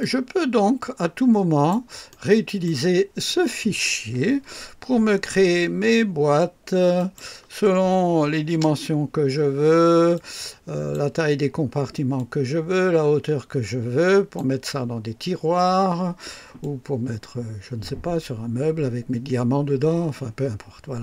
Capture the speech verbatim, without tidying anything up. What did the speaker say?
Je peux donc à tout moment réutiliser ce fichier pour me créer mes boîtes selon les dimensions que je veux, euh, la taille des compartiments que je veux, la hauteur que je veux, pour mettre ça dans des tiroirs ou pour mettre, je ne sais pas, sur un meuble avec mes diamants dedans, enfin peu importe. Voilà.